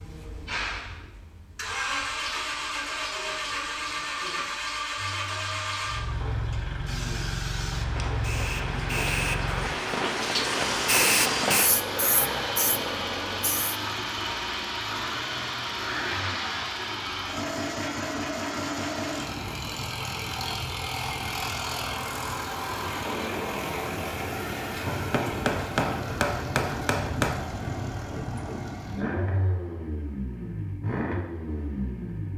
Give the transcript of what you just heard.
(no speech)